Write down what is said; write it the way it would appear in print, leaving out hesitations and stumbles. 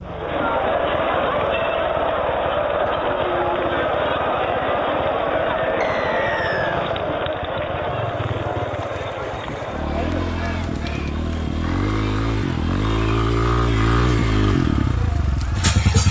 (no speech)